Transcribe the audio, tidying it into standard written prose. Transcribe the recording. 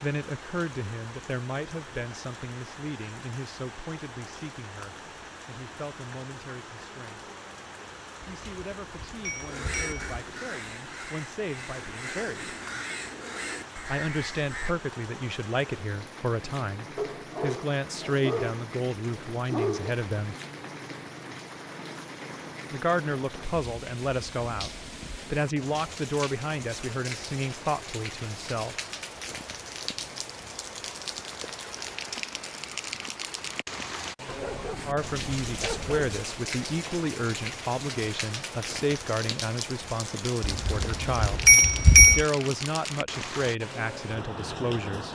Then it occurred to him that there might have been something misleading in his so pointedly seeking her, and he felt a momentary constraint. You see, whatever fatigue one incurs by carrying, one saves by being carried. I understand perfectly that you should like it here, for a time. His glance strayed down the gold-roofed windings ahead of them. The gardener looked puzzled and let us go out, but as he locked the door behind us, we heard him singing thoughtfully to himself. Far from easy to square this with the equally urgent obligation of safeguarding Anna's responsibilities toward her child. Darrow was not much afraid of accidental disclosures.